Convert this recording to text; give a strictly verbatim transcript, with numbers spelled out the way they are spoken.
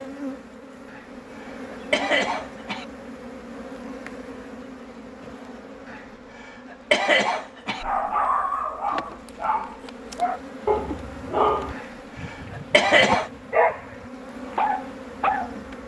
(no speech)